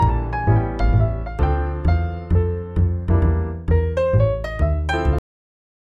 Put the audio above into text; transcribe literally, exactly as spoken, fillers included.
(no speech)